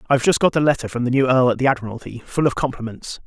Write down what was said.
I've just got the letter from the new Earl at the Admiralty, full of compliments.